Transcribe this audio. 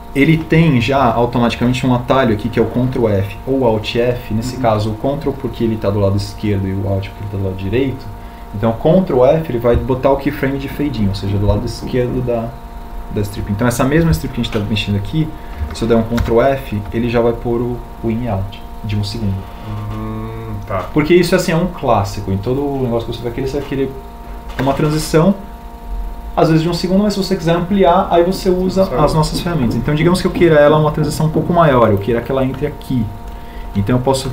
ele tem já automaticamente um atalho aqui que é o Ctrl F ou Alt F. Nesse caso o Ctrl porque ele está do lado esquerdo e o Alt porque ele está do lado direito. Então Ctrl F ele vai botar o keyframe de fade in, ou seja, do lado esquerdo da strip. Então essa mesma strip que a gente está mexendo aqui, se eu der um Ctrl F, ele já vai pôr o in e out de 1 segundo. Tá. Porque isso assim, é um clássico. Em todo o negócio que você vai querer uma transição, às vezes de 1 segundo, mas se você quiser ampliar, aí você usa as nossas ferramentas. Então digamos que eu queira ela uma transição um pouco maior, eu queira que ela entre aqui. Então eu posso